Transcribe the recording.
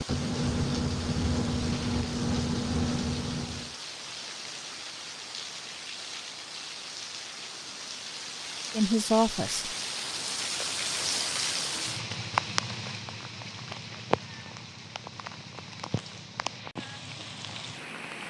In his office.